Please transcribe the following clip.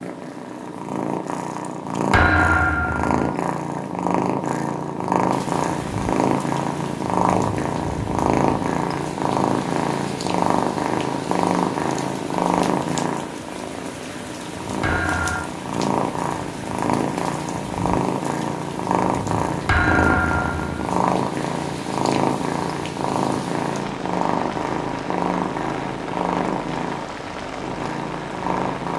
(no speech)